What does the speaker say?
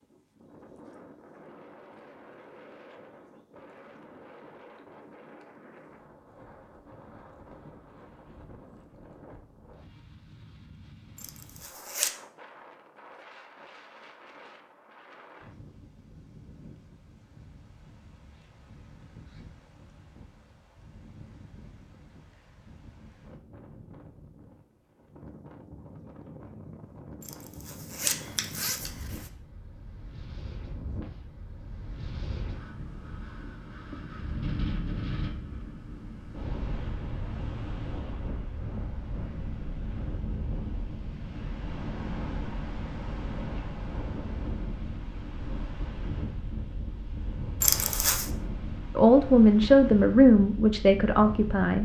The old woman showed them a room which they could occupy.